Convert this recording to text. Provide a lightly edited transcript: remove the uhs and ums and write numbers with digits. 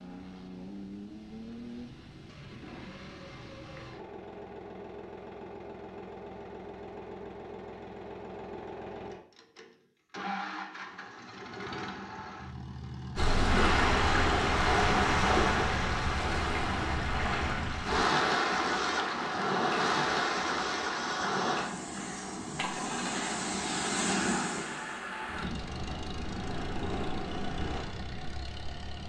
(no speech)